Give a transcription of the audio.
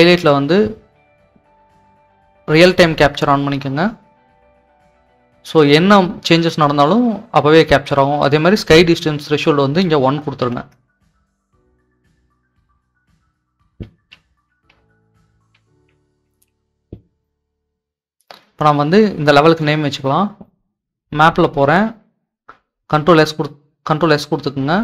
ஹைலைட்டில் வந்து real time capture on பண்ணிக்கோங்க. So என்ன சேஞ்சஸ் நடந்தாலும் அப்போவே கேப்சர் ஆகும். அதே மாதிரி ஸ்கை டிஸ்டன்ஸ் த்ரெஷோல்டு வந்து இங்கே 1 கொடுத்துருங்க. இப்போ நான் வந்து இந்த லெவலுக்கு நேம் வச்சுக்கலாம். மேப்பில் போகிறேன், Ctrl S கொடுத்துக்குங்க.